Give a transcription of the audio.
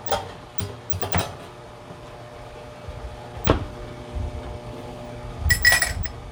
(no speech)